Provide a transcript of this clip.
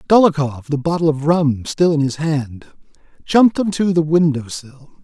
Dólokhov, the bottle of rum still in his hand, jumped onto the window-sill.